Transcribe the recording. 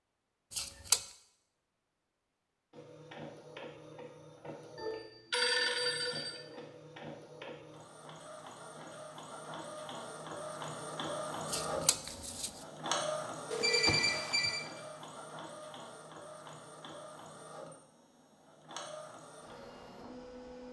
(no speech)